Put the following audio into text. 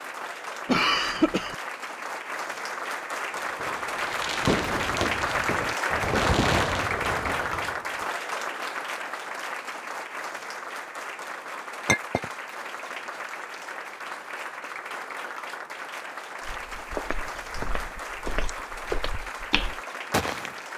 (no speech)